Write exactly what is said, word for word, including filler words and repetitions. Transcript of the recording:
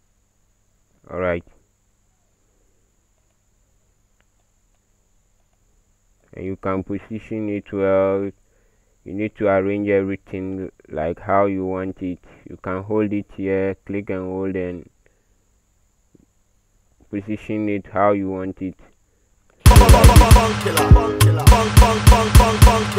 All right, and you can position it well. You need to arrange everything like how you want it. You can hold it here, click and hold, and position it how you want it.